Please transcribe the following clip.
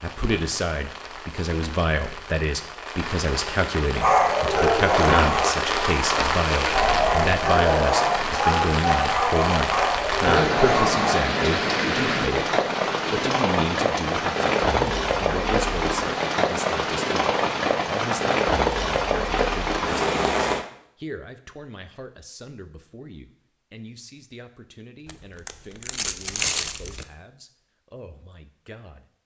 I put it aside because I was vile, that is, because I was calculating, and to be calculating in such a case is vile, and that vileness has been going on the whole night. For what purpose exactly did you play it? What did you mean to do with that violin? And what was this latest thing? How has that come to be practically poisoned? Here, I've torn my heart asunder before you, and you seized the opportunity and are fingering the wound with both halves? Oh, my God!